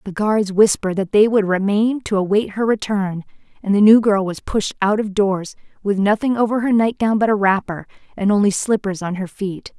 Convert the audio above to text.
The guards whispered that they would remain to await her return, and the new girl was pushed out of doors with nothing over her nightgown but a wrapper and only slippers on her feet.